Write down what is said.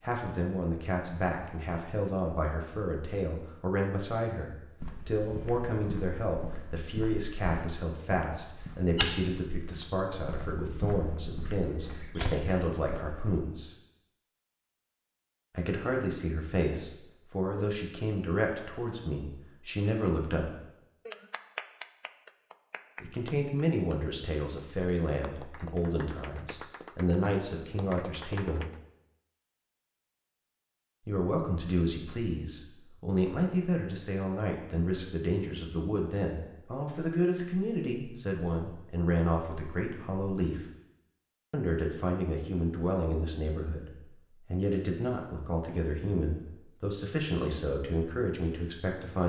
Half of them were on the cat's back and half held on by her fur and tail or ran beside her, till, more coming to their help, the furious cat was held fast, and they proceeded to pick the sparks out of her with thorns and pins, which they handled like harpoons. I could hardly see her face, for though she came direct towards me, she never looked up. It contained many wondrous tales of fairyland in olden times, and the knights of King Arthur's table. You are welcome to do as you please, only it might be better to stay all night than risk the dangers of the wood then. All for the good of the community, said one, and ran off with a great hollow leaf. I wondered at finding a human dwelling in this neighborhood, and yet it did not look altogether human, though sufficiently so to encourage me to expect to find